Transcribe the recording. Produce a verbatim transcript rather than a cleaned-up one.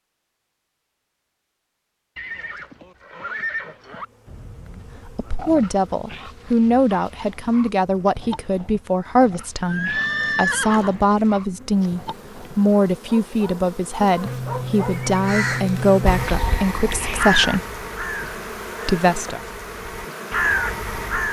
A poor devil, who no doubt had come to gather what he could before harvest time. I saw the bottom of his dinghy, moored a few feet above his head. He would dive and go back up in quick succession. Divesta.